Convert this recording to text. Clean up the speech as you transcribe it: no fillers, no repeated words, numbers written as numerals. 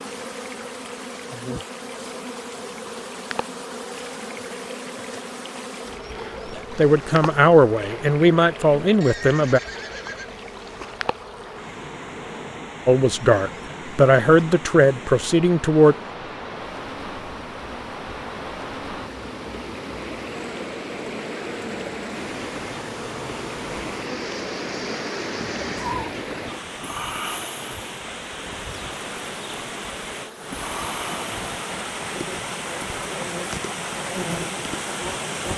They would come our way, and we might fall in with them about... All was dark, but I heard the tread proceeding toward...